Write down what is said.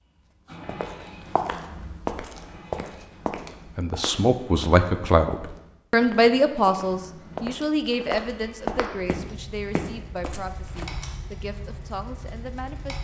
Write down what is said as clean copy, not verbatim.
and the smoke was like a cloud. Confirmed by the apostles, usually gave evidence of the grace which they received by prophecy, the gift of tongues, and the manifestation